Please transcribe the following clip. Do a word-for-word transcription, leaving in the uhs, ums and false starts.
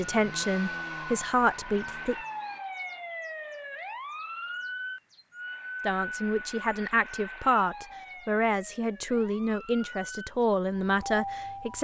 attention, his heart beat thick. Dance in which he had an active part, whereas he had truly no interest at all in the matter, except